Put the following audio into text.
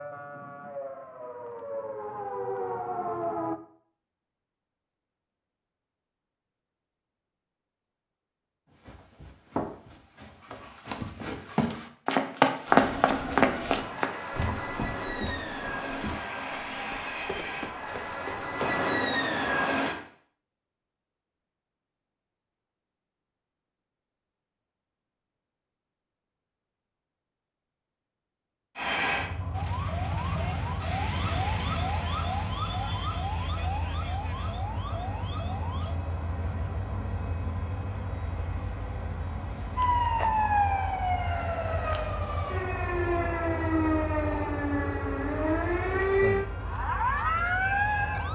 (no speech)